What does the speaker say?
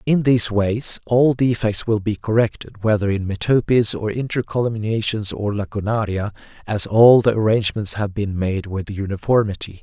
In these ways, all defects will be corrected, whether in metopes or intercolumniations or lacunaria, as all the arrangements have been made with uniformity.